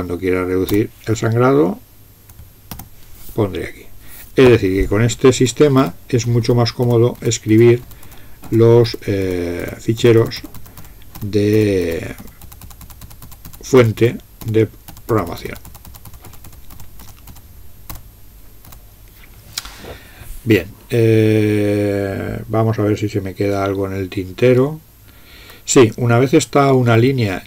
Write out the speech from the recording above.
Cuando quiera reducir el sangrado, pondré aquí. Es decir, que con este sistema es mucho más cómodo escribir los ficheros de fuente de programación. Bien, vamos a ver si se me queda algo en el tintero. Sí, una vez está una línea